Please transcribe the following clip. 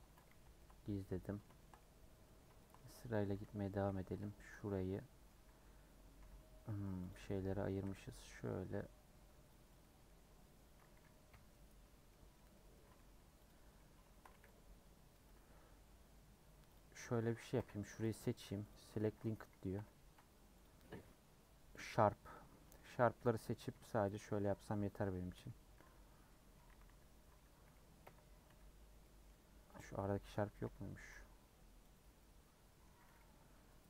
gizledim. Sırayla gitmeye devam edelim. Şurayı şeylere ayırmışız. Şöyle bir şey yapayım. Şurayı seçeyim. Select Linked diyor. Sharp'ları seçip sadece şöyle yapsam yeter benim için. Şu aradaki Sharp yok muymuş?